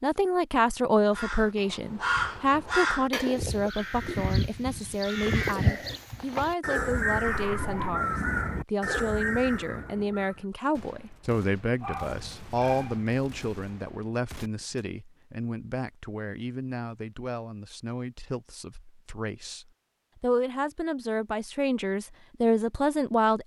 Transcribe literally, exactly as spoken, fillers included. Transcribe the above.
Nothing like castor oil for purgation. Half the quantity of syrup of buckthorn, if necessary, may be added. He rides like those latter-day centaurs, the Australian ranger and the American cowboy. So they begged of us, all the male children that were left in the city, and went back to where even now they dwell on the snowy tilths of Thrace. Though it has been observed by strangers, there is a pleasant wild